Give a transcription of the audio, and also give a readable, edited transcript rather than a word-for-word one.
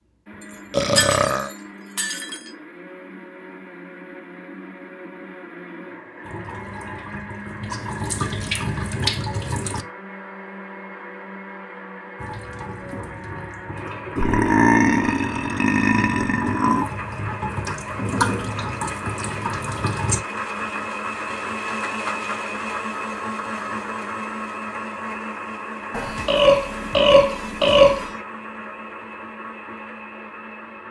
(no speech)